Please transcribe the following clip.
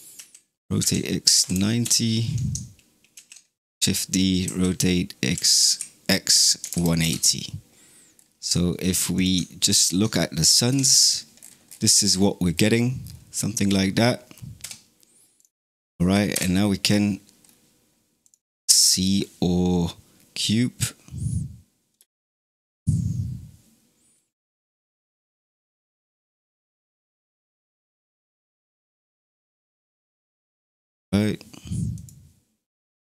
rotate X 90, Shift D, rotate X 180. So if we just look at the suns, this is what we're getting, something like that. All right, and now we can see our cube. Right.